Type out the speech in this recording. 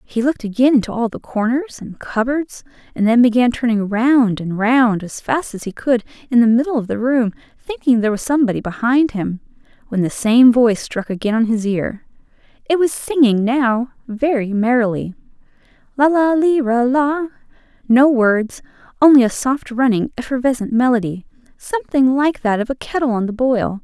He looked again into all the corners and cupboards, and then began turning round and round as fast as he could in the middle of the room, thinking there was somebody behind him, when the same voice struck again on his ear. It was singing now, very merrily. La la li ra la. No words, only a soft running, effervescent melody, something like that of a kettle on the boil.